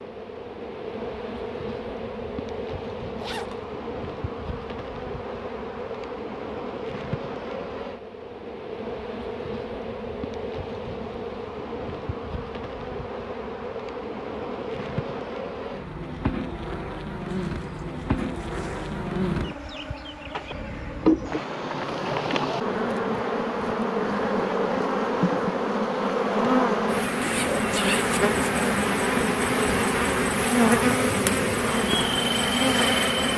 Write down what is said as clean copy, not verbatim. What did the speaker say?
(no speech)